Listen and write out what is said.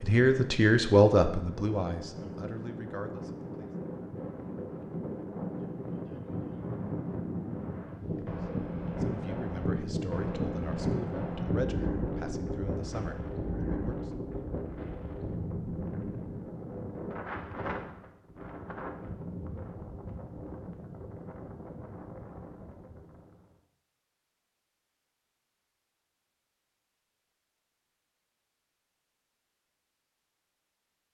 And here the tears welled up in the blue eyes, utterly regardless of the place. Some of you remember his story told in our school to the regiment passing through in the summer. It works.